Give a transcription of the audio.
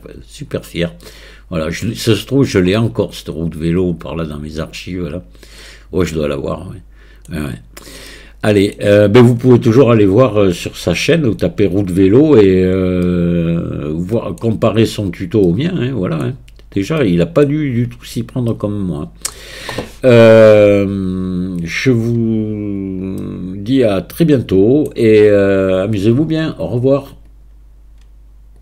super fier. Voilà, ça se trouve, je l'ai encore, cette roue de vélo, par là dans mes archives, là. Oh, je dois l'avoir, oui. Ouais. Allez, vous pouvez toujours aller voir sur sa chaîne, vous tapez roue de vélo et comparer son tuto au mien, hein, voilà. Hein. Déjà, il n'a pas dû du tout s'y prendre comme moi. Je vous dis à très bientôt et amusez-vous bien. Au revoir.